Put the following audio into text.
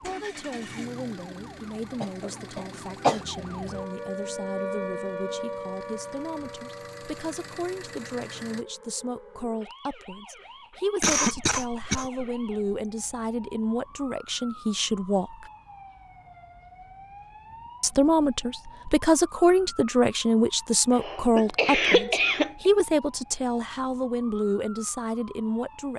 While they turned from the window, he made them notice the tall factory chimneys on the other side of the river, which he called his thermometer, because according to the direction in which the smoke curled upwards, he was able to tell how the wind blew and decided in what direction he should walk. Thermometers, because according to the direction in which the smoke curled upwards, he was able to tell how the wind blew and decided in what direction